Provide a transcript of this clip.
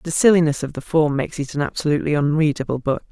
The silliness of the form makes it an absolutely unreadable book.